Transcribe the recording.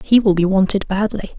he will be wanted badly.